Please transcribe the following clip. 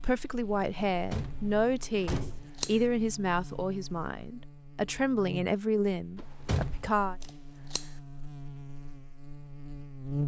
perfectly white hair, no teeth, either in his mouth or his mind, a trembling in every limb, a Picard.